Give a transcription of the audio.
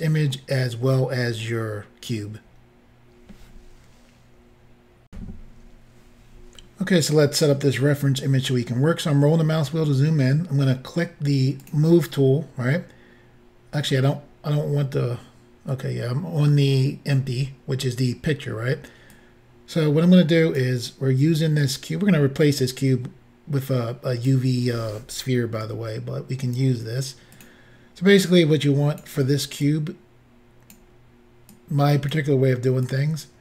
image as well as your cube. Okay, so let's set up this reference image so we can work. So I'm rolling the mouse wheel to zoom in. I'm going to click the move tool, right? Actually, I don't want the, okay, yeah, I'm on the empty, which is the picture, right? So what I'm going to do is we're using this cube. We're going to replace this cube with a UV sphere, by the way, but we can use this. So basically what you want for this cube, my particular way of doing things,